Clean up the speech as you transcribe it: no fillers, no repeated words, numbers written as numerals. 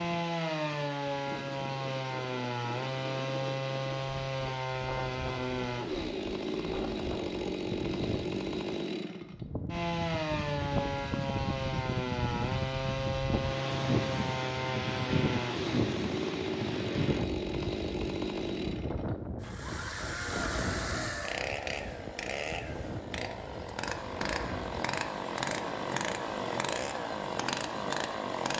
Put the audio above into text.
(no speech)